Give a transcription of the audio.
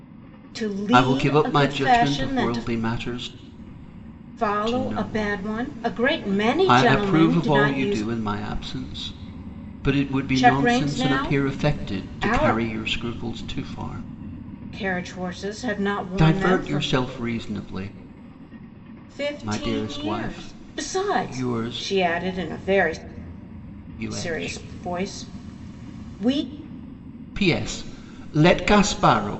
To lead I will give up my judgment of worldly matters. Follow a bad one. A great many gentlemen I approve of all you do in my absence, but it would be nonsense and appear affected to carry your scruples too far. Carriage horses have not worn Divert yourself reasonably, 15 my dearest wife. Besides, yours, she added in a very serious voice, P.S. Let Gasparo